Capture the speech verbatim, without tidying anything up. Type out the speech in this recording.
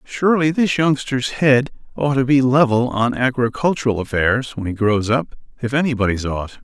Surely this youngster's head ought to be level on agricultural affairs when he grows up, if anybody's ought.